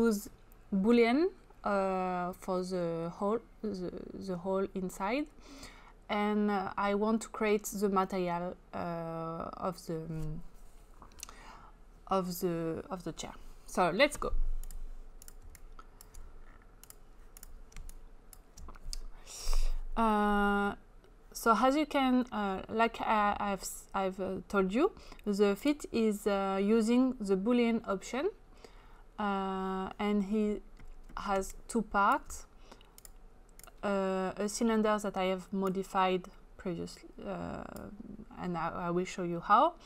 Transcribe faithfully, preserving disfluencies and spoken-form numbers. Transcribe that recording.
use boolean uh, for the hole, the, the hole inside, and uh, I want to create the material uh, of the um, of the of the chair. So let's go. Uh, so as you can, uh, like I, I've I've uh, told you, the fit is uh, using the Boolean option, uh, and he has two parts: uh, a cylinder that I have modified previously, uh, and I, I will show you how,